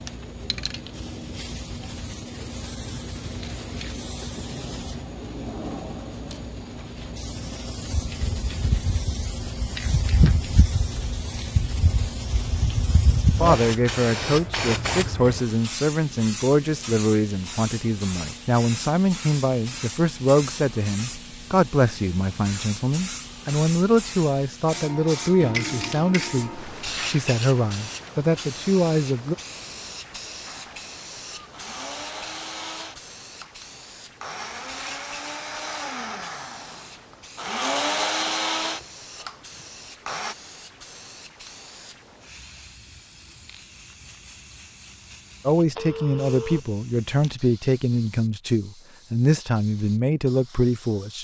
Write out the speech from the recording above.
Father gave her a coach with 6 horses and servants in gorgeous liveries and quantities of money. Now when Simon came by, the first rogue said to him, "God bless you, my fine gentleman." And when Little Two-Eyes thought that Little Three-Eyes was sound asleep, she said her rhyme, but that the 2 eyes of always taking in other people, your turn to be taken in comes too, and this time you've been made to look pretty foolish.